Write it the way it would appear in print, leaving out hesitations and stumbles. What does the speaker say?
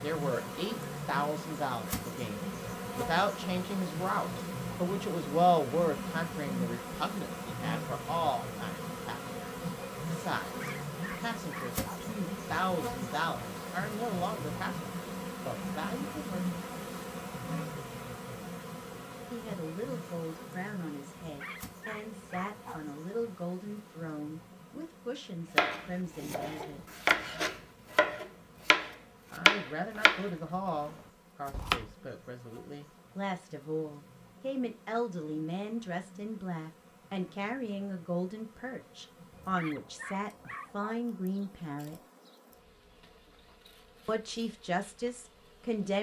There were 8,000 to gain, without changing his route, for which it was well worth conquering the repugnance he had for all kinds of passengers. Besides, passengers of $2,000 are no longer passengers, but valuable merchants. He had a little gold crown on his head, and sat on a little golden throne with cushions of crimson velvet. I'd rather not go to the hall, Carthage spoke resolutely. Last of all came an elderly man dressed in black and carrying a golden perch, on which sat a fine green parrot. Lord Chief Justice condemned